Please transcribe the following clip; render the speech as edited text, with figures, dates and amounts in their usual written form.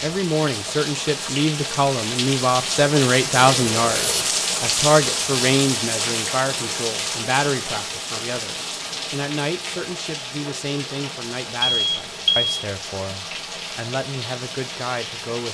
Every morning, certain ships leave the column and move off 7,000 or 8,000 yards as targets for range measuring, fire control, and battery practice for the others. And at night, certain ships do the same thing for night battery practice. Christ, therefore, and let me have a good guide to go with